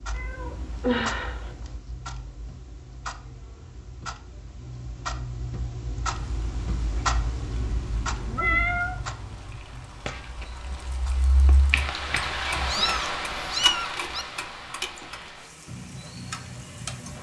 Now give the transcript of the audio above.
(no speech)